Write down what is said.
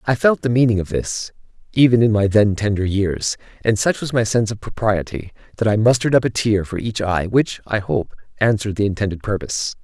I felt the meaning of this, even in my then tender years, and such was my sense of propriety that I mustered up a tear for each eye, which, I hope, answered the intended purpose.